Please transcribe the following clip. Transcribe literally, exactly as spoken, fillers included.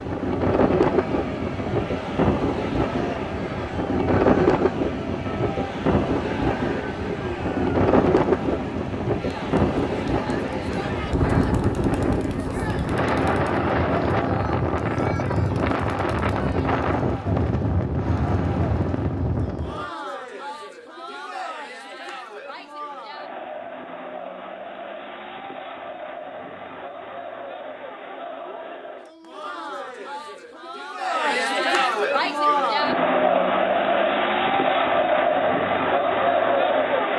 Right.